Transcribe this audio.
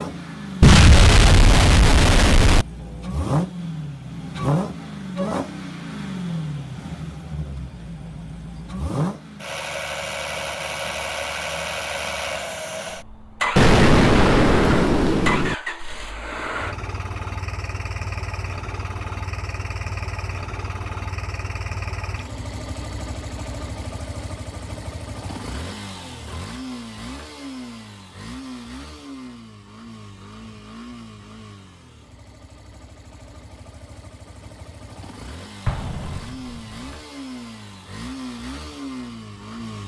(no speech)